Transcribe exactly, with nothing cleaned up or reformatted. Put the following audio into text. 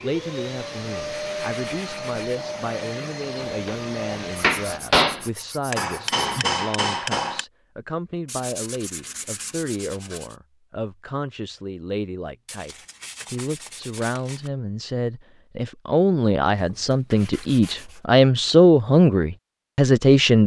Late in the afternoon, I reduced my list by eliminating a young man in drab, with side whiskers and long cuffs, accompanied by a lady of thirty or more, of consciously ladylike type. He looked around him and said, "If only I had something to eat. I am so hungry." Hesitation